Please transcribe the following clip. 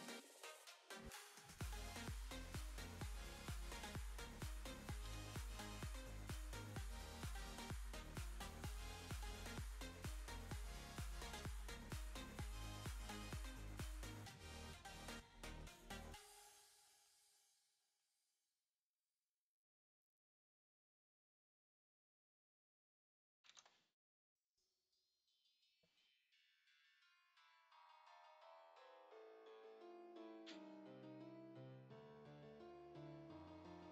(no speech)